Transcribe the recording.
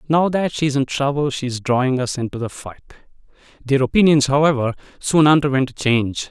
Now that she's in trouble, she's drawing us into the fight. Their opinions, however, soon underwent a change.